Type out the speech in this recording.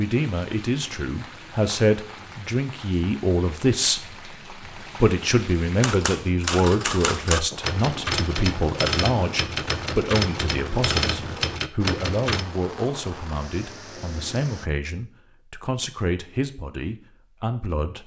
Redeemer, it is true, has said, "Drink ye all of this." But it should be remembered that these words were addressed not to the people at large, but only to the apostles, who alone were also commanded, on the same occasion, to consecrate his body and blood